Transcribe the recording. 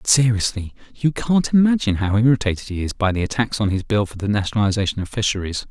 Seriously, you can't imagine how irritated he is by the attacks on his bill for the nationalisation of fisheries.